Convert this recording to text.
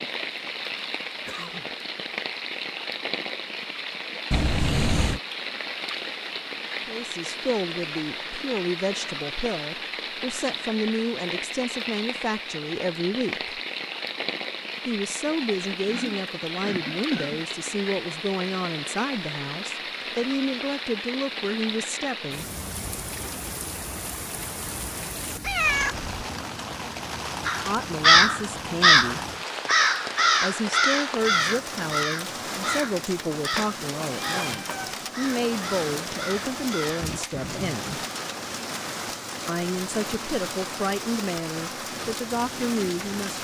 Places filled with the purely vegetable pill were set from the new and extensive manufactory every week. He was so busy gazing up at the lighted windows to see what was going on inside the house that he neglected to look where he was stepping. Hot molasses candy. As he still heard Zip howling and several people were talking all at once, he made bold to open the door and step in, crying in such a pitiful, frightened manner that the doctor knew he must